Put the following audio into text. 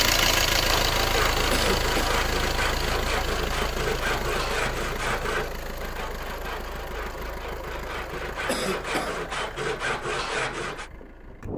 (no speech)